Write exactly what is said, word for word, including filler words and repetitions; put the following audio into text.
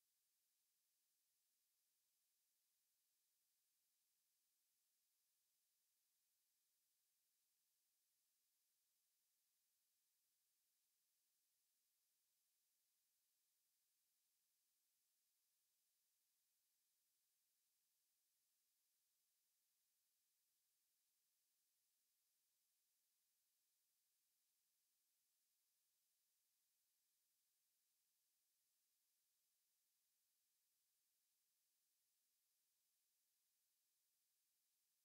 (no speech)